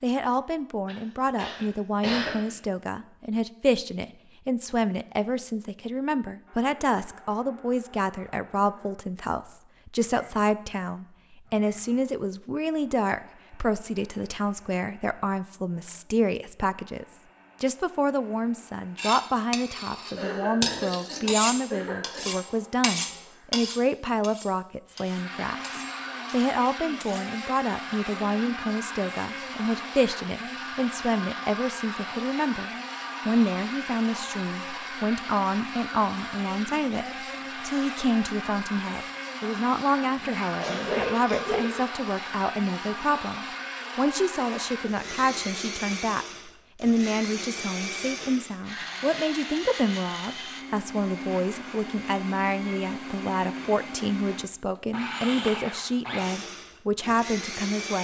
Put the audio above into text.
They had all been born and brought up near the winding Conestoga, and had fished in it and swam in it ever since they could remember. But at dusk all the boys gathered at Rob Fulton's house, just outside town, and as soon as it was really dark, proceeded to the town square, their arms full of mysterious packages. Just before the warm sun dropped behind the tops of the walnut grove beyond the river, the work was done, and a great pile of rockets lay on the grass. They had all been born and brought up near the winding Conestoga, and had fished in it and swam in it ever since they could remember. When there he found the stream went on alongside of it, till he came to the fountain head. It was not long after, however, that Robert set himself to work out another problem. When she saw that she could not catch him, she turned back, and the man reached his home safe and sound. "What made you think of him, Rob?" asked one of the boys, looking admiringly at the lad of 14 who had just spoken. Any bits of sheet lead which happened to come his way